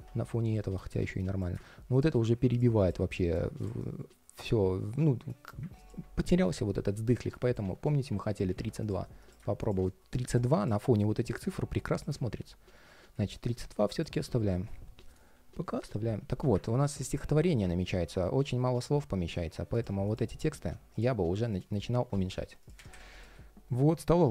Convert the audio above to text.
на фоне этого, хотя еще и нормально. Но вот это уже перебивает вообще все, ну, потерялся вот этот сдыхлик, поэтому, помните, мы хотели 32 попробовать. 32 на фоне вот этих цифр прекрасно смотрится. Значит, 32 все-таки оставляем. Пока оставляем. Так вот, у нас стихотворение намечается, очень мало слов помещается, поэтому вот эти тексты я бы уже начинал уменьшать. Вот, стало